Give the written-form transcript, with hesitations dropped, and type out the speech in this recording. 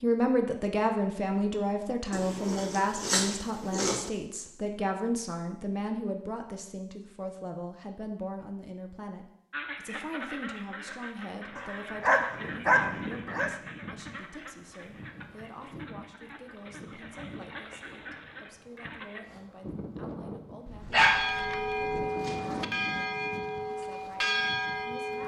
He remembered that the Gavrin family derived their title from their vast Jamestown land estates, that Gavrin Sarn, the man who had brought this thing to the 4th level, had been born on the inner planet. It's a fine thing to have a strong head, though if I took any kind of real glass, I should be tipsy, sir. They had often watched with giggles the pensive light they escaped, obscured at the lower end by the outline of old Matthew.